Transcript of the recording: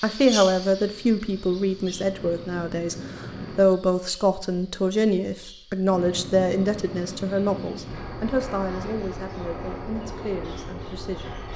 I fear, however, that few people read Miss Edgeworth nowadays, though both Scott and Turgenev acknowledged their indebtedness to her novels, and her style has always admirable in its clearness and precision.